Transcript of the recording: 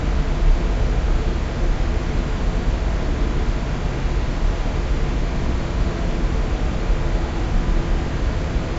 (no speech)